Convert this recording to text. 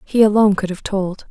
He alone could have told.